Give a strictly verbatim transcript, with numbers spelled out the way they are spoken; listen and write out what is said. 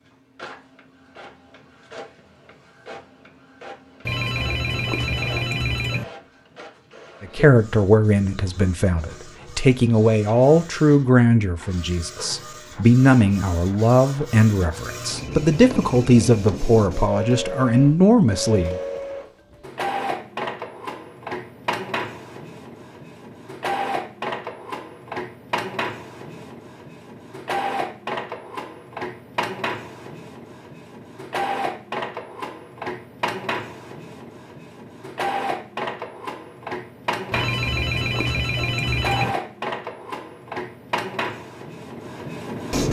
The character wherein it has been founded, taking away all true grandeur from Jesus, benumbing our love and reverence. But the difficulties of the poor apologist are enormously